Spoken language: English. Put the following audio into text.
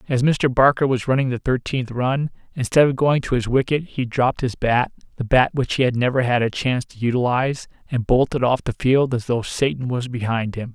As Mr. Barker was running the 13th run, instead of going to his wicket, he dropped his bat, the bat which he had never had a chance to utilize, and bolted off the field as though Satan was behind him.